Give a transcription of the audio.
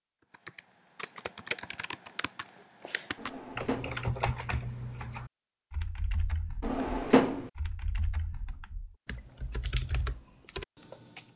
(no speech)